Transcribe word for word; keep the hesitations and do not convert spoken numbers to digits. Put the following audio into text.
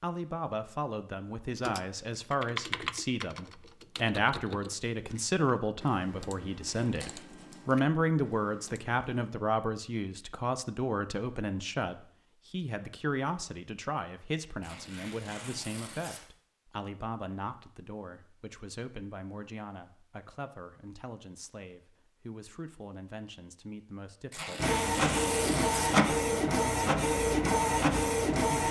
Ali Baba followed them with his eyes as far as he could see them, and afterwards stayed a considerable time before he descended. Remembering the words the captain of the robbers used to cause the door to open and shut, he had the curiosity to try if his pronouncing them would have the same effect. Ali Baba knocked at the door, which was opened by Morgiana, a clever, intelligent slave, who was fruitful in inventions to meet the most difficult